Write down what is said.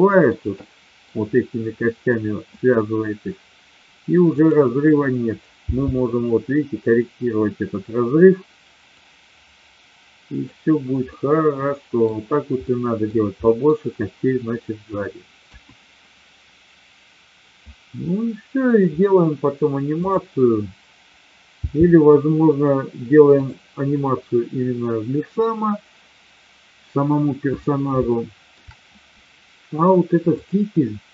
Тут вот этими костями связываетесь, и уже разрыва нет. Мы можем, вот видите, корректировать этот разрыв, и все будет хорошо. Вот так вот и надо делать, побольше костей, значит, сзади. Ну и все, и делаем потом анимацию, или возможно делаем анимацию именно в Mixamo самому персонажу. А вот этот китель